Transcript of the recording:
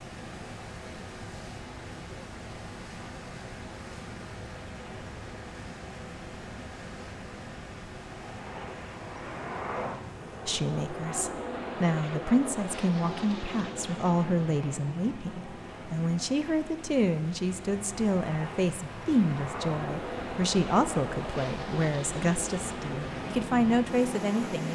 Shoemakers. Now the princess came walking past with all her ladies in waiting, and when she heard the tune, she stood still and her face beamed with joy, for she also could play, whereas Augustus, dear, could find no trace of anything